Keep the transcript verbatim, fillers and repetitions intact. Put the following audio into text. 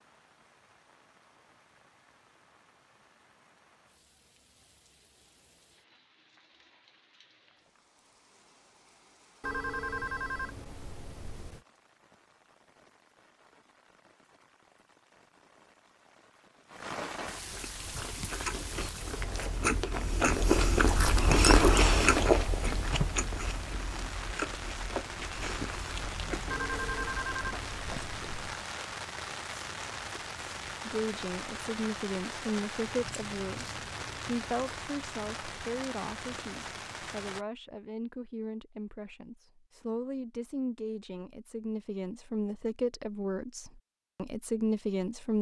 Gauging its significance from the thicket of woods, she felt herself carried off her feet by the rush of incoherent impressions. Slowly disengaging its significance from the thicket of words, its significance from